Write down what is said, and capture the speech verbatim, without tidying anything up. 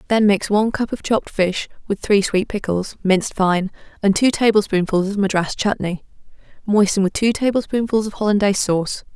Then mix one cup of chopped fish with three sweet pickles, minced fine, and two tablespoonfuls of madras chutney. Moisten with two tablespoonfuls of hollandaise sauce.